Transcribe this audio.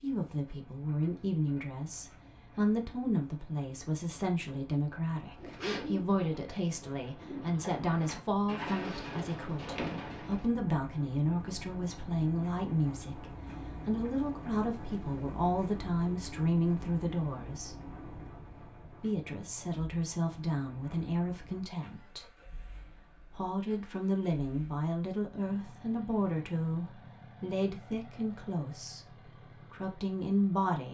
Few of the people were in evening dress, and the tone of the place was essentially democratic. He avoided it hastily and sat down as far from it as he could. Up in the balcony an orchestra was playing light music, and a little crowd of people were all the time streaming through the doors. Beatrice settled herself down with an air of content. Parted from the living by a little earth and a board or two, laid thick and close, corrupting in body